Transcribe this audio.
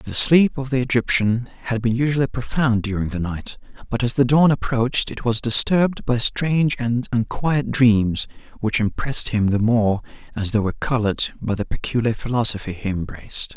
The sleep of the Egyptian had been usually profound during the night, but as the dawn approached it was disturbed by strange and unquiet dreams which impressed him the more as they were colored by the peculiar philosophy he embraced.